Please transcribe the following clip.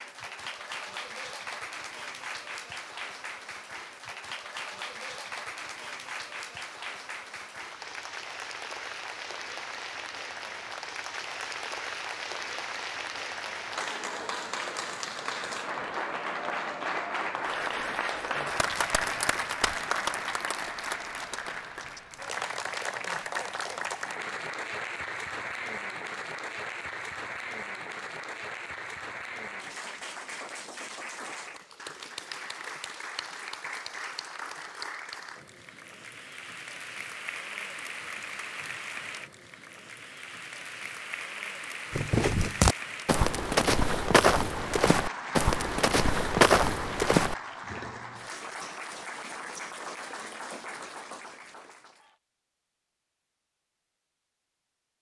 (no speech)